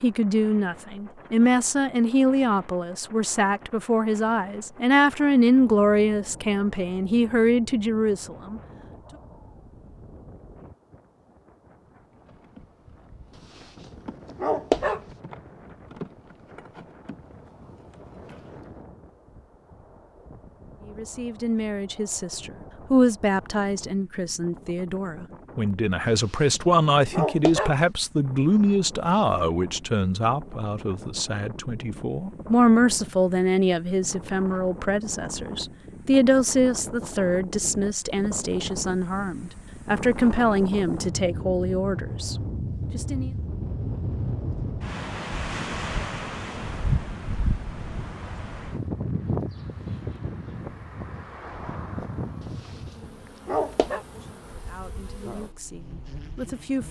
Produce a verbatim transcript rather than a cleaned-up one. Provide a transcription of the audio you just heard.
He could do nothing. Emesa and Heliopolis were sacked before his eyes, and after an inglorious campaign he hurried to Jerusalem. He received in marriage his sister, who was baptized and christened Theodora. When dinner has oppressed one, I think it is perhaps the gloomiest hour which turns up out of the sad twenty-four. More merciful than any of his ephemeral predecessors, Theodosius the Third dismissed Anastasius unharmed, after compelling him to take holy orders. Justinian out into the Euxine, with a few